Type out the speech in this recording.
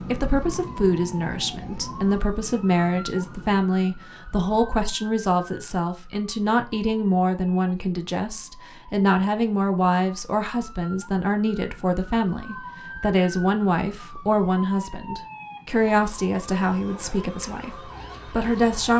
If the purpose of food is nourishment, and the purpose of marriage is the family, the whole question resolves itself into not eating more than one can digest, and not having more wives or husbands than are needed for the family, that is, one wife or one husband. Curiosity as to how he would speak of his wife. But her death shocked